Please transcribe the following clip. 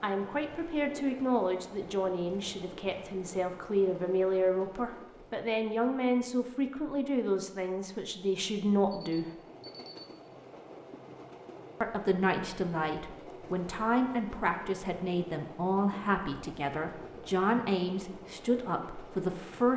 I am quite prepared to acknowledge that John Ames should have kept himself clear of Amelia Roper, but then young men so frequently do those things which they should not do. Of the night's delight, when time and practice had made them all happy together, John Ames stood up for the first